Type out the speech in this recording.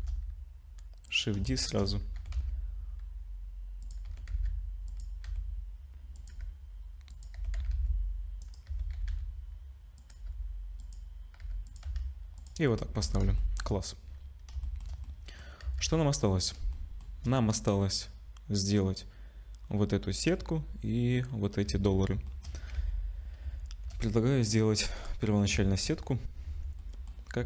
Shift-D сразу. И вот так поставлю. Класс. Что нам осталось? Нам осталось сделать вот эту сетку и вот эти доллары. Предлагаю сделать первоначально сетку.